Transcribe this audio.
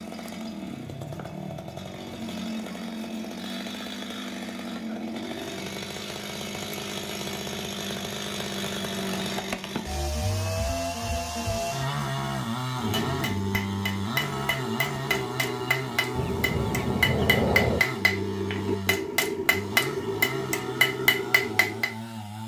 (no speech)